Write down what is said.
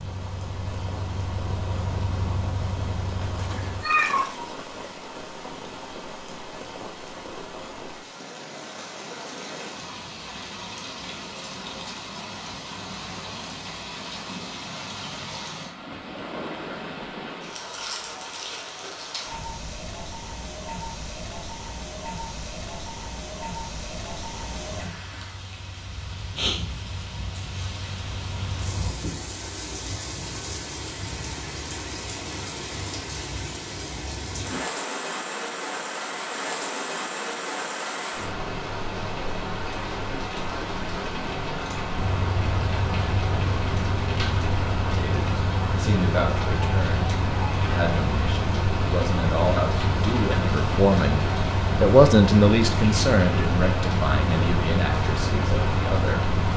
About to return. He had no mission. He wasn't at all out to do any performing. There wasn't in the least concerned in rectifying any of the inaccuracies of the other.